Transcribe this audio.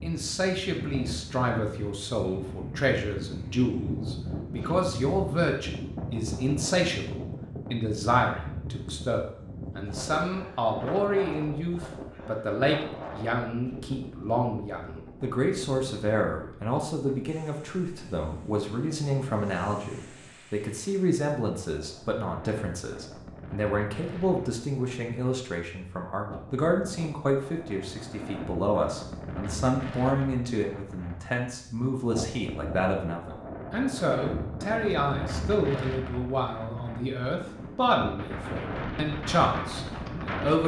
Insatiably striveth your soul for treasures and jewels, because your virtue is insatiable in desiring to bestow. And some are hoary in youth, but the late young keep long young. The great source of error, and also the beginning of truth to them, was reasoning from analogy. They could see resemblances, but not differences, and they were incapable of distinguishing illustration from art. The garden seemed quite 50 or 60 feet below us, and the sun pouring into it with an intense, moveless heat like that of an oven. And so, tarry I still a little while on the earth, pardon me for it, and chance, over